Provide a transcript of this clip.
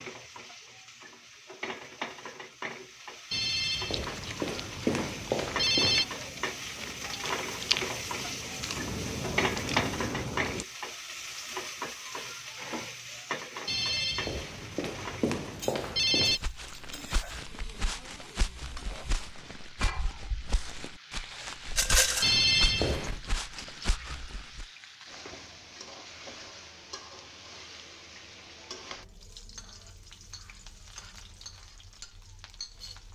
(no speech)